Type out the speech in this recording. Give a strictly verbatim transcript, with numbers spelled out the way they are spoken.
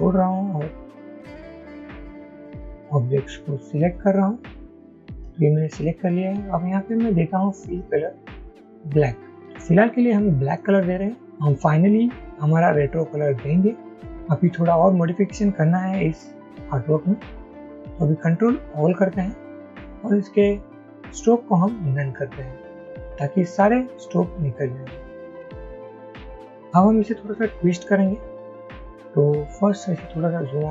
छोड़ रहा हूँ और ऑब्जेक्ट्स को सिलेक्ट कर रहा हूँ। तो ये मैंने सिलेक्ट कर लिया है। अब यहाँ पे मैं देता हूँ फिल कलर ब्लैक। फिलहाल के लिए हम ब्लैक कलर दे रहे हैं। हम फाइनली हमारा रेट्रो कलर देंगे। अभी थोड़ा और मॉडिफिकेशन करना है इस आर्टवर्क में, तो अभी कंट्रोल ऑल करते हैं और इसके स्ट्रोक को हम नन करते हैं ताकि सारे स्ट्रोक निकल जाए। अब हम इसे थोड़ा सा ट्विस्ट करेंगे। तो फर्स्ट ऐसे थोड़ा सा जूम